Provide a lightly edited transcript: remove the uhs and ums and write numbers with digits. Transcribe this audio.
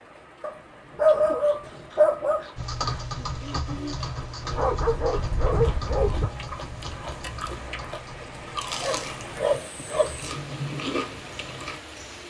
(no speech)